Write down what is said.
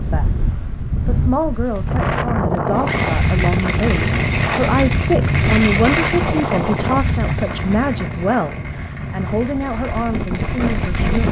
fact. The small girl kept on at a dog-trot along the lake, her eyes fixed on the wonderful people who tossed out such magic wealth, and holding out her arms and singing her shrill